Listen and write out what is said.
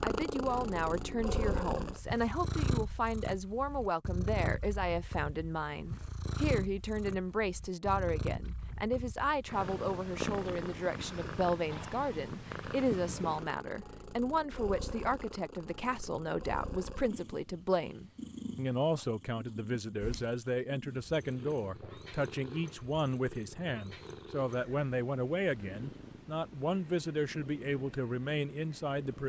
I bid you all now return to your homes, and I hope that you will find as warm a welcome there as I have found in mine." Here he turned and embraced his daughter again, and if his eye travelled over her shoulder in the direction of Belvane's garden, it is a small matter, and one for which the architect of the castle, no doubt, was principally to blame. And also counted the visitors as they entered a second door, touching each one with his hand, so that when they went away again, not one visitor should be able to remain inside the prison.